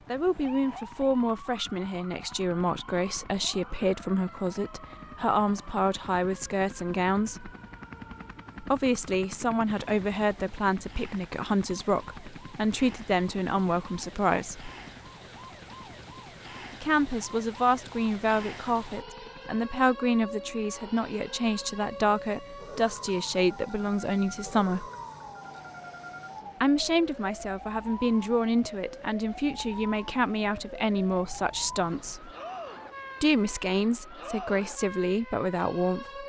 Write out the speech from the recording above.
There will be room for 4 more freshmen here next year, remarked Grace as she appeared from her closet, her arms piled high with skirts and gowns. Obviously, someone had overheard their plan to picnic at Hunter's Rock and treated them to an unwelcome surprise. The campus was a vast green velvet carpet, and the pale green of the trees had not yet changed to that darker, dustier shade that belongs only to summer. I'm ashamed of myself for having been drawn into it, and in future you may count me out of any more such stunts. "Do, Miss Gaines," said Grace civilly, but without warmth.